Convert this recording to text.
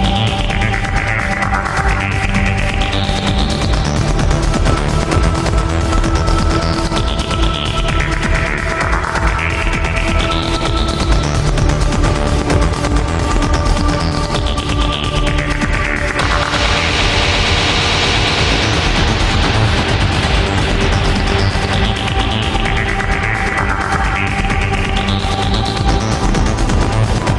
(no speech)